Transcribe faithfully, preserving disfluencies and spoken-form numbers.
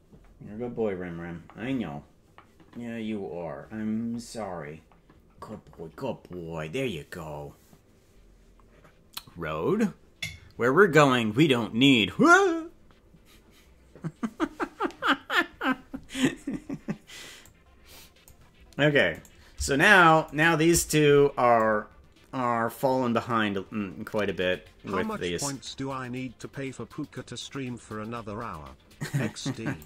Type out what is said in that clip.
You're a good boy, Rim Rim. I know. Yeah, you are. I'm sorry. Good boy, good boy. There you go. Road? Where we're going, we don't need... Okay, so now, now these two are are falling behind quite a bit with these. How much points do I need to pay for Puka to stream for another hour? X D.